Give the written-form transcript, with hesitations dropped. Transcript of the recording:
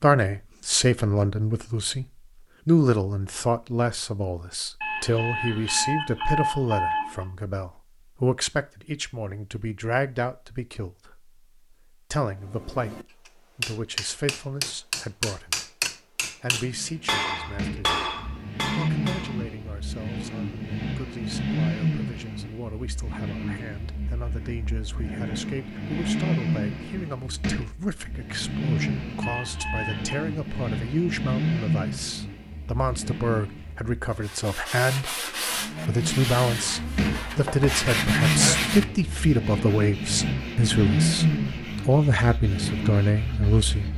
Darnay, safe in London with Lucy, knew little and thought less of all this, till he received a pitiful letter from Gabelle, who expected each morning to be dragged out to be killed, telling of the plight into which his faithfulness had brought him, and beseeching his master, while congratulating ourselves on the goodly supply of provisions and water we still had on hand, and on the dangers we had escaped, we were startled by hearing a most terrific explosion caused by the tearing apart of a huge mountain of ice. The monster berg had recovered itself, and, with its new balance, lifted its head perhaps 50 feet above the waves. His release. All the happiness of Darnay and Lucy